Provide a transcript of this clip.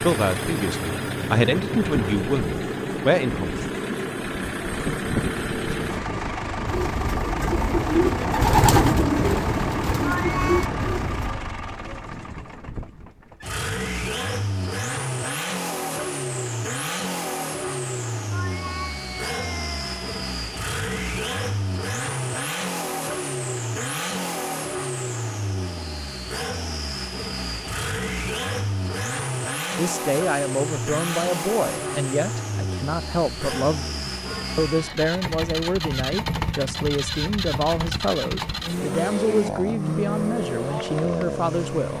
12 hours previously, I had entered into a new world, where in This day I am overthrown by a boy, and yet I cannot help but love him. Though this baron was a worthy knight, justly esteemed of all his fellows, the damsel was grieved beyond measure when she knew her father's will.